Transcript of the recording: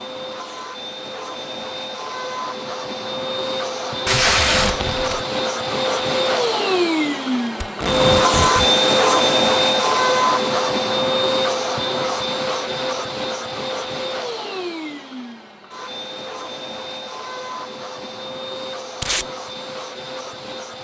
(no speech)